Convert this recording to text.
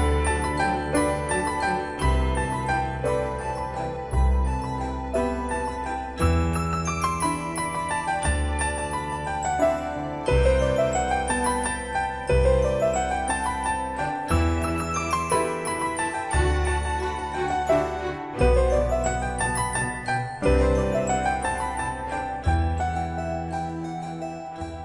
(no speech)